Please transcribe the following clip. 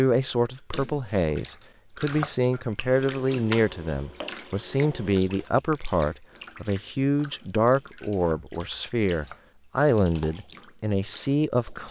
a sort of purple haze, could be seen comparatively near to them, what seemed to be the upper part of a huge dark orb or sphere, islanded in a sea of